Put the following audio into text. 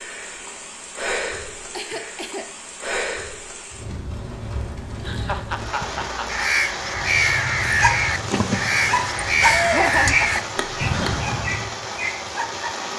(no speech)